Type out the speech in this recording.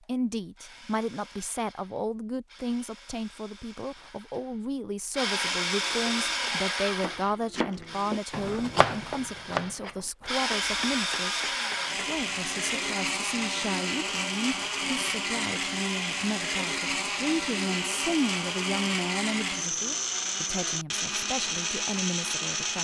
Indeed, might it not be said of all the good things obtained for the people, of all really serviceable reforms, that they were gathered and barn at home in consequence of the squabbles of ministers? Well, it was a surprise to see Shai Yuki, whose sobriety I had never doubted, drinking and singing with a young man and a beautiful, attaching himself specially to any minister or the